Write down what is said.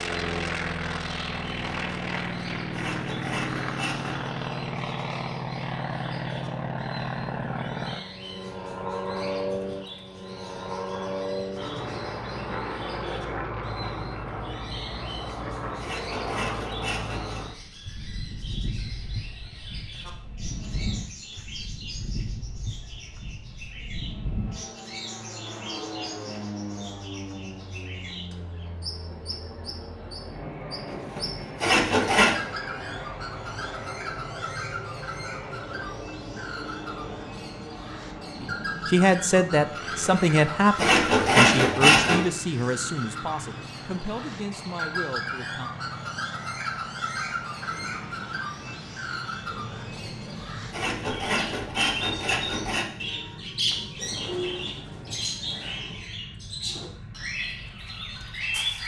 She had said that something had happened, and she had urged me to see her as soon as possible, compelled against my will to accompany.